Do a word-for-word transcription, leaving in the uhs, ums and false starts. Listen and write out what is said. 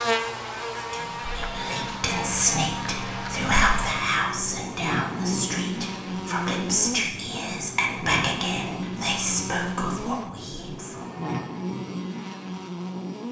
It snaked throughout the house and down the street, from lips to ears and back again. They spoke of what we